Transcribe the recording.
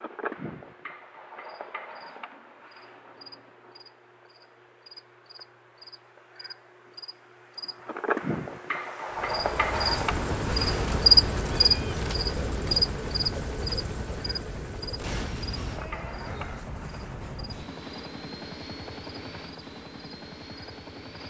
(no speech)